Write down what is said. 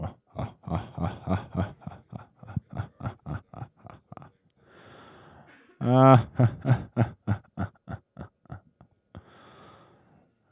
(no speech)